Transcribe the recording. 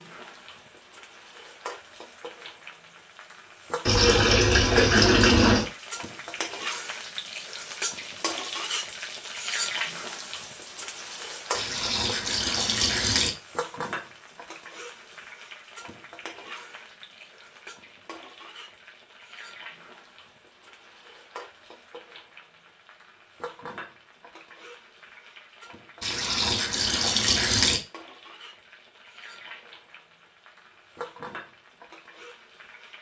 (no speech)